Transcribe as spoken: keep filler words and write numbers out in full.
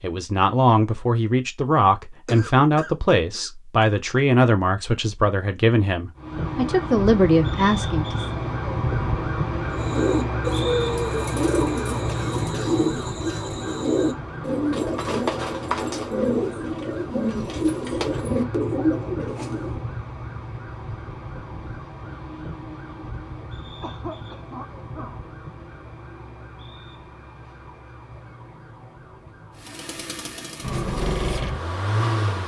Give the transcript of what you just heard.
It was not long before he reached the rock and found out the place by the tree and other marks which his brother had given him. I took the liberty of asking to